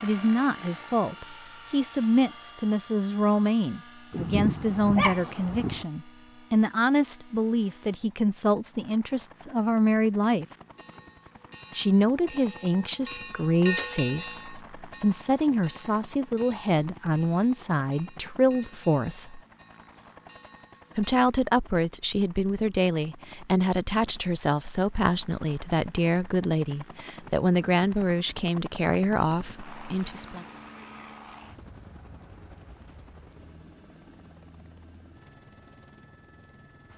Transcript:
It is not his fault. He submits to Mrs. Romaine against his own better conviction, in the honest belief that he consults the interests of our married life. She noted his anxious, grave face, and setting her saucy little head on one side, trilled forth. From childhood upwards she had been with her daily, and had attached herself so passionately to that dear good lady, that when the grand barouche came to carry her off into splendor,